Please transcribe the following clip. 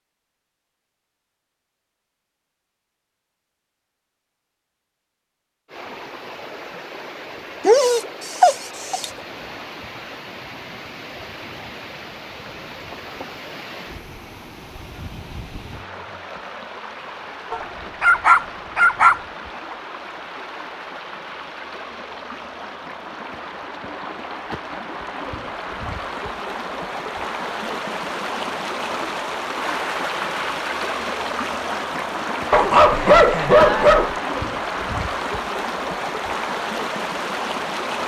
(no speech)